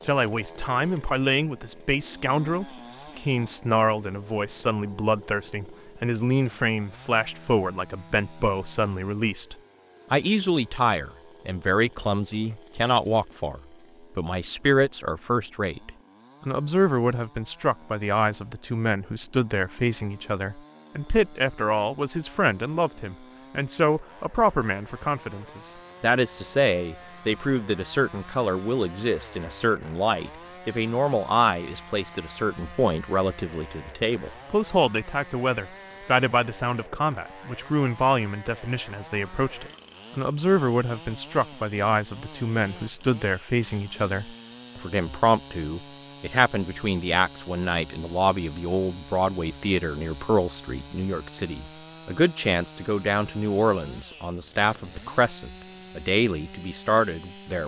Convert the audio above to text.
Shall I waste time in parleying with this base scoundrel? Kane snarled in a voice suddenly bloodthirsty, and his lean frame flashed forward like a bent bow suddenly released. I easily tire, am very clumsy, cannot walk far, but my spirits are first-rate. An observer would have been struck by the eyes of the two men who stood there facing each other. And Pitt, after all, was his friend and loved him, and so a proper man for confidences. That is to say, they proved that a certain color will exist in a certain light if a normal eye is placed at a certain point relatively to the table. Close hauled, they tacked to weather, guided by the sound of combat, which grew in volume and definition as they approached it. An observer would have been struck by the eyes of the two men who stood there facing each other. For impromptu, it happened between the acts one night in the lobby of the old Broadway Theater near Pearl Street, New York City. A good chance to go down to New Orleans on the staff of the Crescent, a daily to be started there